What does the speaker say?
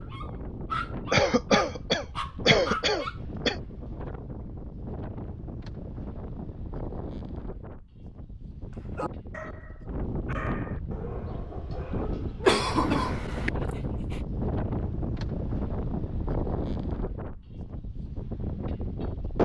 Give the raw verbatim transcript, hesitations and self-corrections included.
(no speech)